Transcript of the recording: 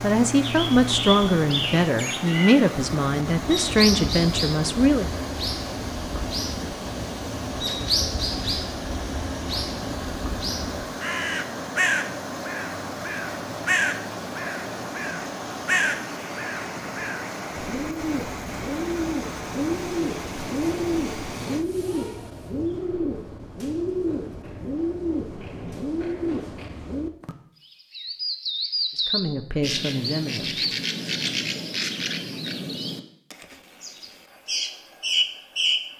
But as he felt much stronger and better, he made up his mind that this strange adventure must really... coming apace from his eminence.